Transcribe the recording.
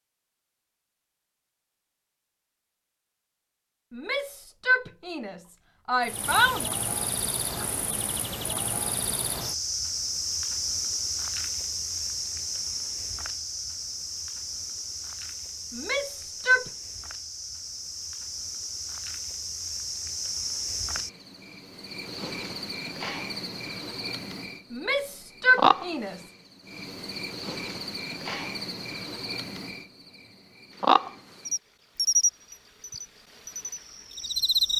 Mr. Penis, I found it! Mr. Penis.